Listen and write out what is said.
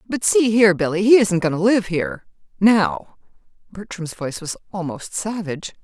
But see here, Billy, he isn't going to live here. Now. Bertram's voice was almost savage.